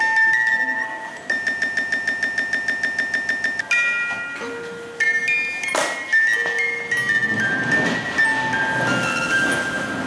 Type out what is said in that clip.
(no speech)